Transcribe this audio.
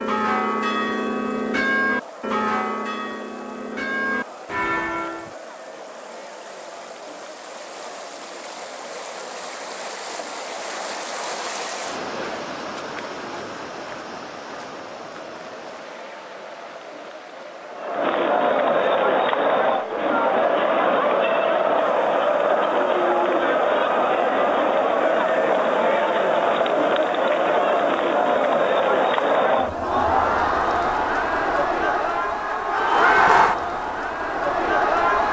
(no speech)